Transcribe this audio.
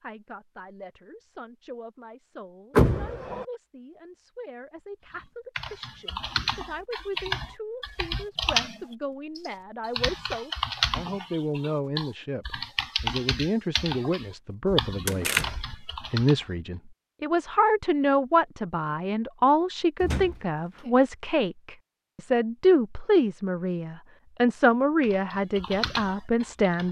I got thy letters, Sancho of my soul, and I promise thee and swear as a Catholic Christian that I was within 2 fingers' breadth of going mad, I was so. I hope they will know in the ship, as it would be interesting to witness the birth of a glacier in this region. It was hard to know what to buy, and all she could think of was cake. I said, "Do please, Maria," and so Maria had to get up and stand